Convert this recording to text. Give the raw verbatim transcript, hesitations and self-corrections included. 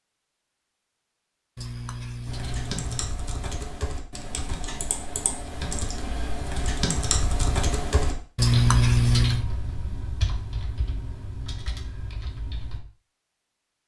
(no speech)